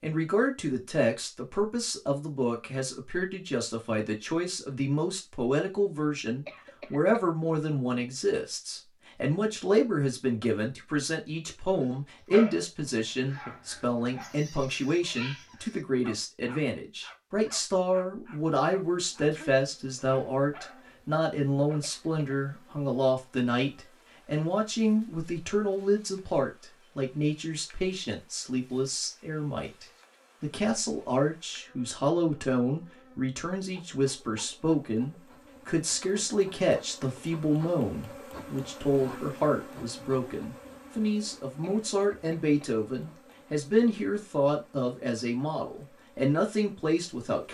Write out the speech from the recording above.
In regard to the text, the purpose of the book has appeared to justify the choice of the most poetical version wherever more than one exists, and much labor has been given to present each poem in disposition, spelling, and punctuation to the greatest advantage. Bright star, would I were steadfast as thou art, not in lone splendor hung aloft the night, and watching with eternal lids apart, like nature's patient, sleepless eremite. The castle arch, whose hollow tone returns each whisper spoken, could scarcely catch the feeble moan which told her heart was broken. Symphonies of Mozart and Beethoven has been here thought of as a model, and nothing placed without